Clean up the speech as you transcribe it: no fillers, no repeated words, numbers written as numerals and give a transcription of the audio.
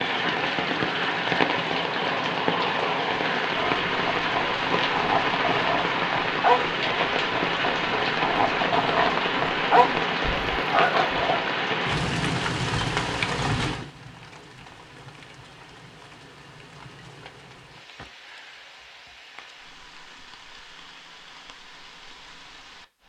(no speech)